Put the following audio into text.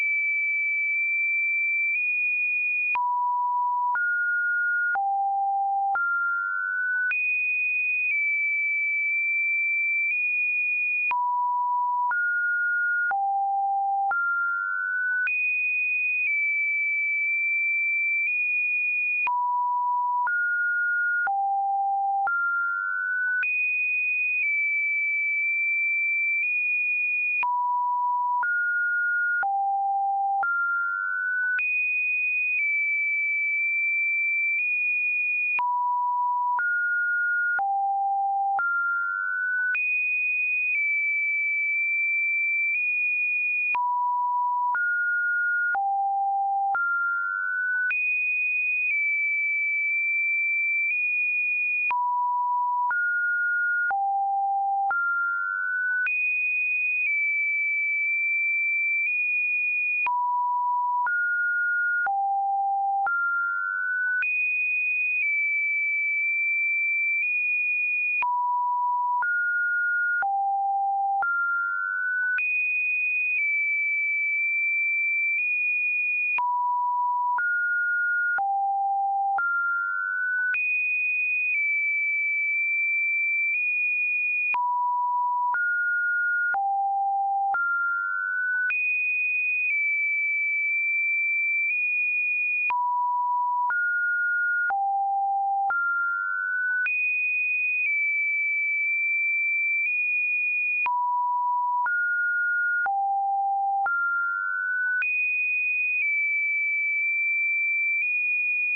(no speech)